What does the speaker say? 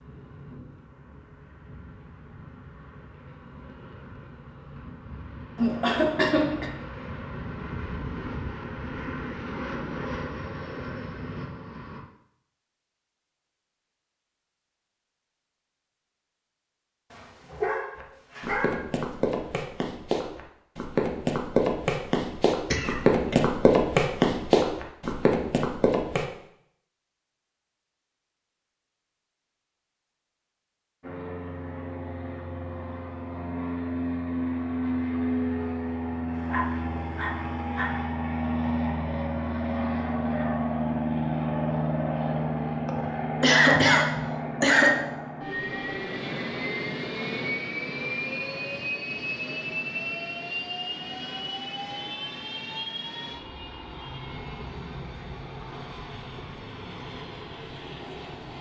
(no speech)